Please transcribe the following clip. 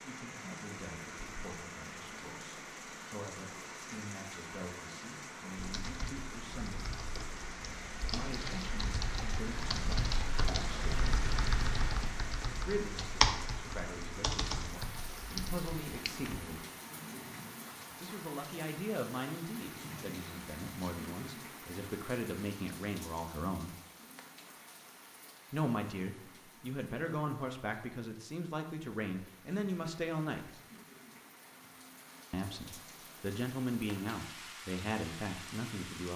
you can every day put on this course. However, you have to delicacy when you need to do something. My attention is completely really, Gregory's listening you puzzle me exceedingly. This was a lucky idea of mine indeed, said Mrs. Bennet more than once, as if the credit of making it rain were all her own. No, my dear, you had better go on horseback because it seems likely to rain, and then you must stay all night. Absent. The gentlemen being out, they had, in fact, nothing to do